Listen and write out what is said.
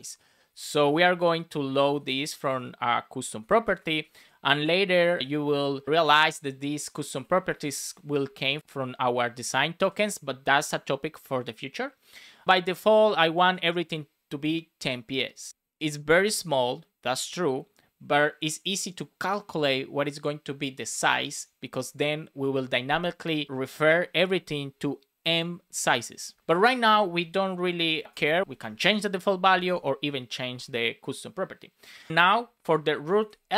So we are going to load this from a custom property, and later you will realize that these custom properties will came from our design tokens, but that's a topic for the future. By default, I want everything to be 10 PS. It's very small, that's true, but it's easy to calculate what is going to be the size, because then we will dynamically refer everything to M sizes. But right now we don't really care. We can change the default value or even change the custom property. Now for the root